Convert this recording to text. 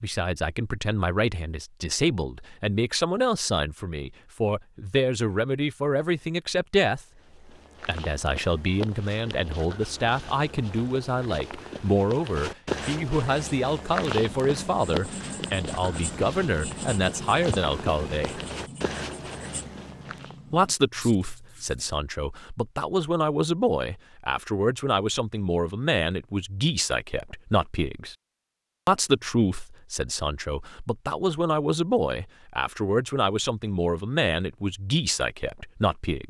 Besides, I can pretend my right hand is disabled and make someone else sign for me, for there's a remedy for everything except death. And as I shall be in command and hold the staff, I can do as I like. Moreover, he who has the alcalde for his father, and I'll be governor, and that's higher than alcalde." "That's the truth," said Sancho, "but that was when I was a boy. Afterwards, when I was something more of a man, it was geese I kept, not pigs." "That's the truth," said Sancho, "but that was when I was a boy. Afterwards, when I was something more of a man, it was geese I kept, not pigs."